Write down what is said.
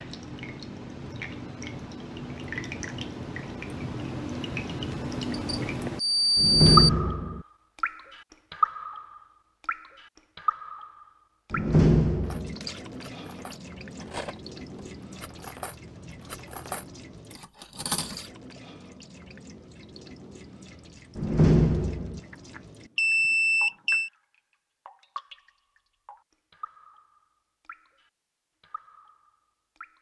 (no speech)